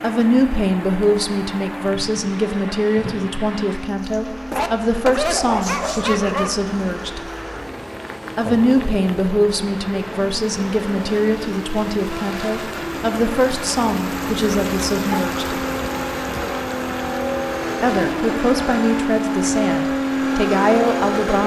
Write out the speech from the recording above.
Of a new pain behooves me to make verses and give material to the 20th canto of the first song, which is of the submerged. Of a new pain behooves me to make verses and give material to the 20th canto of the first song, which is of the submerged. Ever, who close by me treads the sand, Tegaio Aldebaran